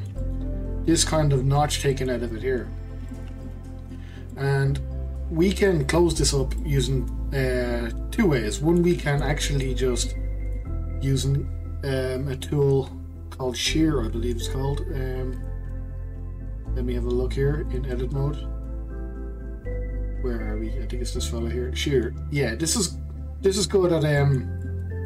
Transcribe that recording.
this kind of notch taken out of it here. And we can close this up using 2 ways. One, we can actually just using a tool called shear, I believe it's called. Let me have a look here in edit mode. Where are we? I think it's this fellow here. Shear. Yeah, this is good at